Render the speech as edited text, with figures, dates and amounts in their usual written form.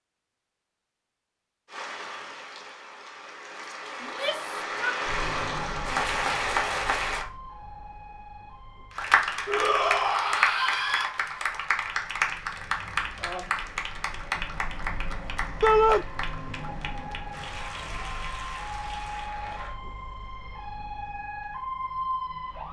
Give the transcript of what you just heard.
(no speech)